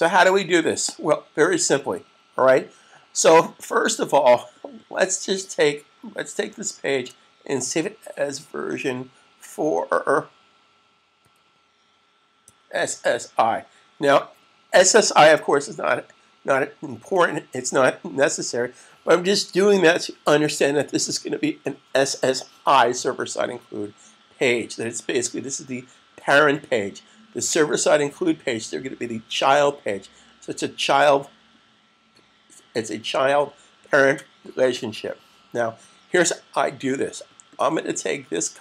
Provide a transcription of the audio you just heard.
So how do we do this? Well, very simply, all right? So first of all, let's take this page and save it as version 4 SSI. Now, SSI, of course, is not important. It's not necessary. But I'm just doing that to understand that this is going to be an SSI server-side include page. That it's basically, this is the parent page. The server-side include page, they're going to be the child page. So it's a child parent relationship. Now, here's how I do this. I'm going to take this